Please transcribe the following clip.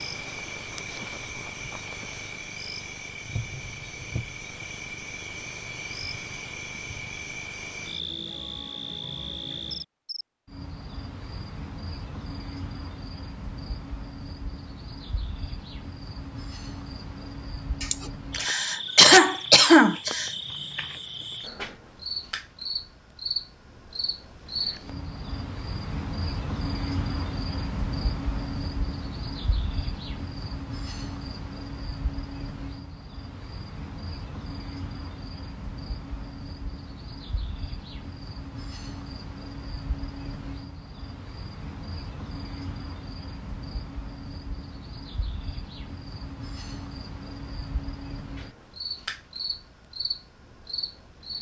(no speech)